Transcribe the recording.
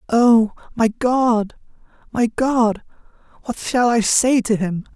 Oh, my God! My God! What shall I say to him?